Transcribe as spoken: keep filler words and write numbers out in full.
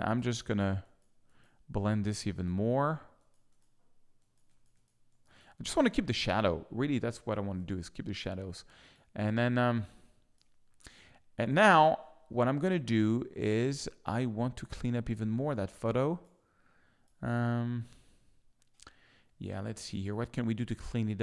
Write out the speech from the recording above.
I'm just gonna blend this even more. I just want to keep the shadow. Really, that's what I want to do, is keep the shadows. And then, um, and now what I'm gonna do is I want to clean up even more that photo. Um, yeah, let's see here. What can we do to clean it up?